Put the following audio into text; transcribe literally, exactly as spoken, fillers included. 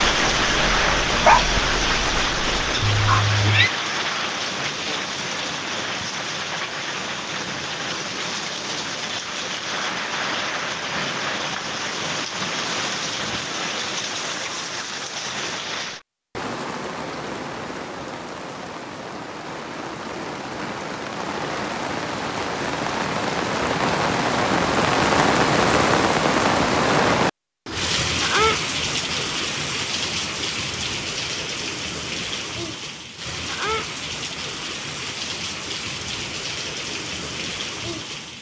(no speech)